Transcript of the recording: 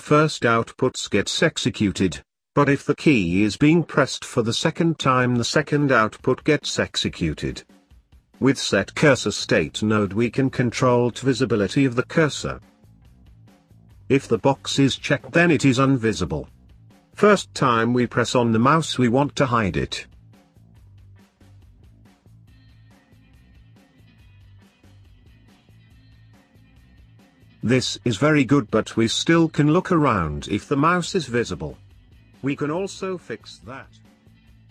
first outputs gets executed, but if the key is being pressed for the second time, the second output gets executed. With setCursorState node we can control the visibility of the cursor. If the box is checked, then it is invisible. First time we press on the mouse we want to hide it. This is very good, but we still can look around if the mouse is visible. We can also fix that.